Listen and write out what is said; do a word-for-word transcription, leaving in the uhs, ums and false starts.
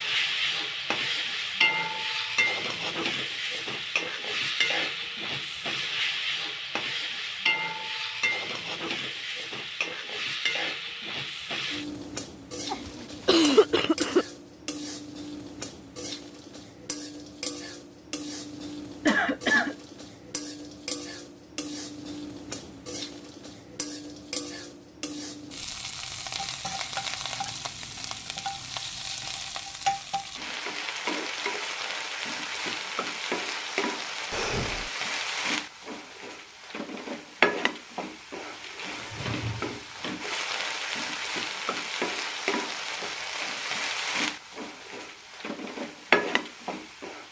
(no speech)